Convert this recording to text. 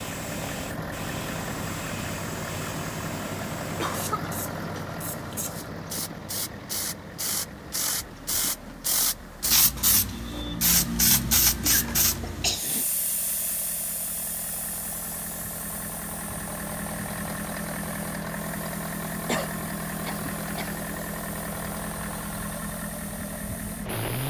(no speech)